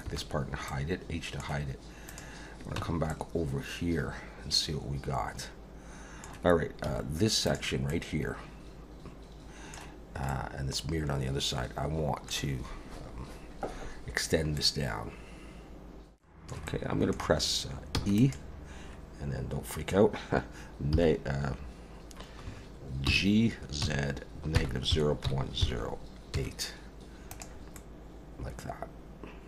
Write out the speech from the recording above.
this part and hide it, H to hide it. I'm going to come back over here and see what we got. All right, this section right here, and it's mirrored on the other side, I want to extend this down. Okay, I'm going to press E, and then don't freak out, GZ -0.08, like that.